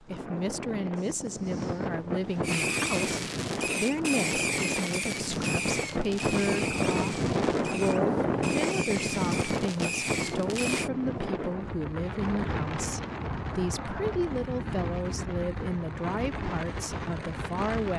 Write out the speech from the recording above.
If Mr. and Mrs. Nibbler are living in a house, their nest is made of scraps of paper, cloth, wool, and other soft things stolen from the people who live in the house. These pretty little fellows live in the dry parts of the far west.